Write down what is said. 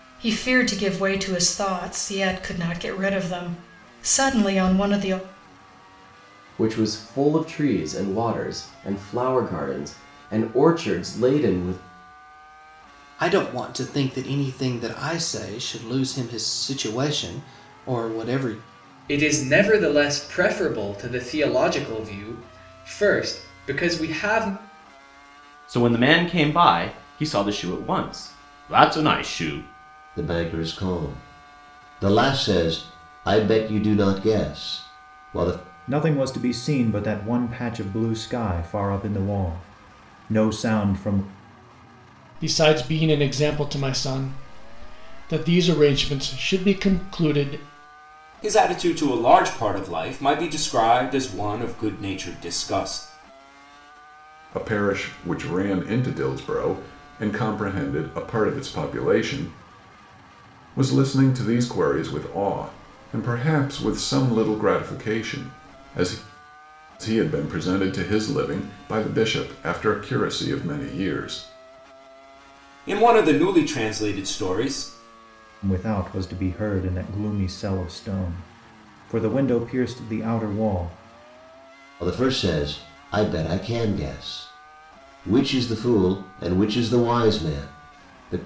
He feared to give way to his thoughts, yet could not get rid of them. Suddenly on one of the which was full of trees and waters and flower gardens and orchards laden with... I don't want to think that anything that I say should lose him his situation, or whatever. It is nevertheless preferable to the theological view, first, because we have... So when the man came by, he saw the shoe at once. That's a nice shoe. The banker is calm. The lass says, I bet you do not guess. While the... Nothing was to be seen but that one patch of blue sky far up in the wall. No sound from... Besides being an example to my son, that these arrangements should be concluded. His attitude to a large part of life might be described as one of good-natured disgust. A parish which ran into Dillsborough and comprehended a part of its population was listening to these queries with awe, and perhaps with some little gratification, as he had been presented to his living by the bishop after a curacy of many years. In one of the newly translated stories, without was to be heard in that gloomy cell of stone, for the window pierced the outer wall. Well, the first says, I bet I can guess. Which is the fool and which is the wise man?